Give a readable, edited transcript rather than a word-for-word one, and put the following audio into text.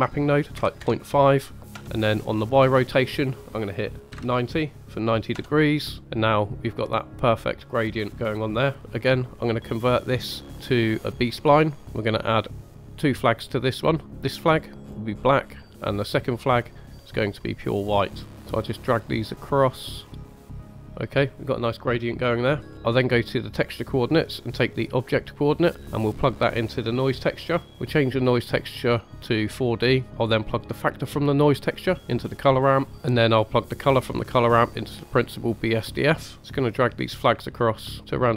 mapping node, type 0.5, and then on the Y rotation I'm going to hit 90 for 90 degrees, and now we've got that perfect gradient going on there. Again, I'm going to convert this to a B-spline. We're going to add 2 flags to this one. This flag will be black and the second flag is going to be pure white. So I just drag these across. Okay, we've got a nice gradient going there. I'll then go to the texture coordinates and take the object coordinate, and we'll plug that into the noise texture. We'll change the noise texture to 4D. I'll then plug the factor from the noise texture into the color ramp, and then I'll plug the color from the color ramp into the principal BSDF. It's going to drag these flags across to around